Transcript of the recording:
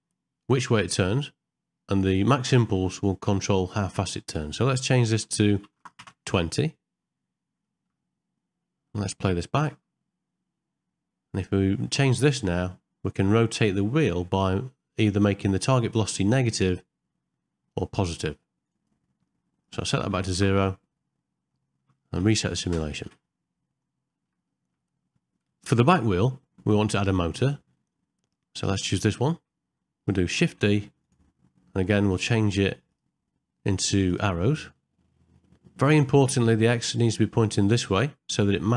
which way it turns, and the max impulse will control how fast it turns. So let's change this to 20. Let's play this back. And if we change this now, we can rotate the wheel by either making the target velocity negative or positive. So I'll set that back to 0 and reset the simulation. For the back wheel, we want to add a motor. So let's choose this one. We'll do Shift D, and again we'll change it into arrows. Very importantly, the X needs to be pointing this way so that it